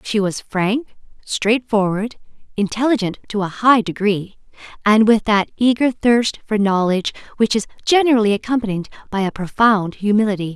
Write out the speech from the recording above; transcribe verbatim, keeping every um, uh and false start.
She was frank, straightforward, intelligent to a high degree, and with that eager thirst for knowledge which is generally accompanied by a profound humility.